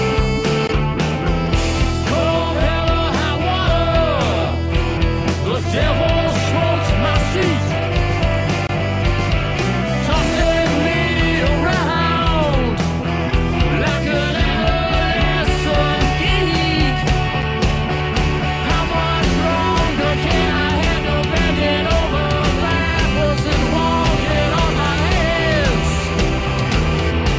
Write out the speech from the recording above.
(no speech)